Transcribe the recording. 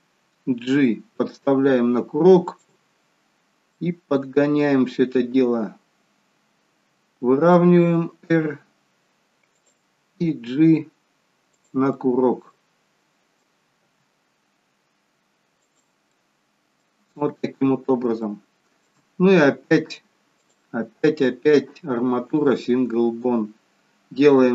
G подставляем на курок и подгоняем все это дело. Выравниваем R и G на курок. Вот таким вот образом. Ну и опять арматура Single Bond. Делаем